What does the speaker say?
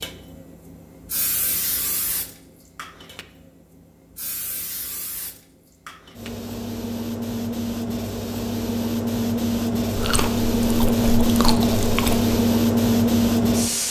(no speech)